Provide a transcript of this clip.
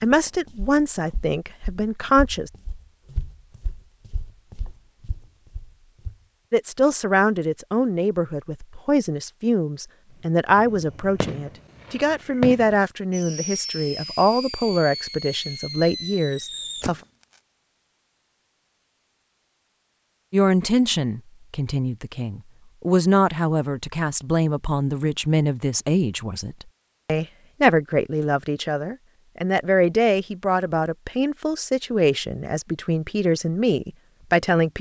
I must at once, I think, have been conscious that it still surrounded its own neighbourhood with poisonous fumes, and that I was approaching it. She got from me that afternoon the history of all the polar expeditions of late years. Your intention, continued the king, was not, however, to cast blame upon the rich men of this age, was it? They never greatly loved each other, and that very day he brought about a painful situation as between Peters and me, by telling